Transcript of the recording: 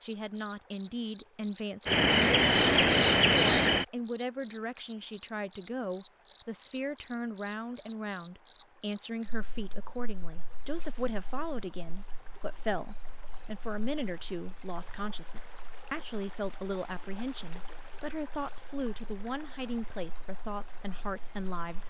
She had not, indeed, advanced the sphere. In whatever direction she tried to go, the sphere turned round and round, answering her feet accordingly. Joseph would have followed again, but fell, and for a minute or two lost consciousness. Actually felt a little apprehension, but her thoughts flew to the one hiding place for thoughts and hearts and lives